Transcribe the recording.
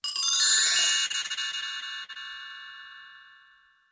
(no speech)